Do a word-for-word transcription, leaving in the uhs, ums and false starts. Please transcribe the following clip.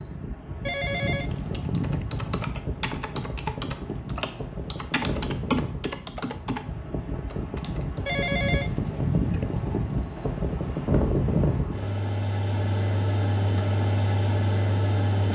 (no speech)